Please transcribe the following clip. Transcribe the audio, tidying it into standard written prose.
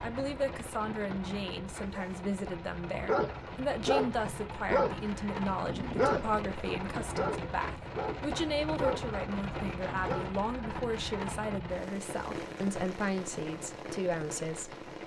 I believe that Cassandra and Jane sometimes visited them there, and that Jane thus acquired the intimate knowledge of the topography and customs of Bath, which enabled her to write Northanger Abbey long before she resided there herself. And pine seeds, 2 ounces.